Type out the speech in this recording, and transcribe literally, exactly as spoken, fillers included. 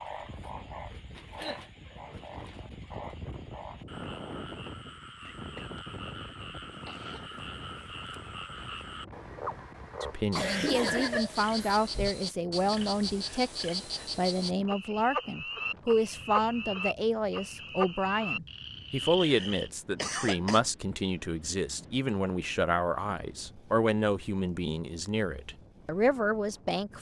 He has even found out there is a well-known detective by the name of Larkin, who is fond of the alias O'Brien. He fully admits that the tree must continue to exist even when we shut our eyes, or when no human being is near it. The river was bank